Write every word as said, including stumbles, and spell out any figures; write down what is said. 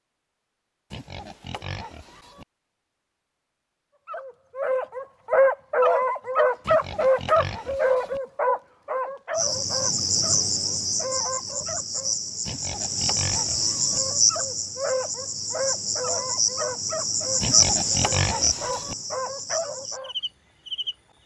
(no speech)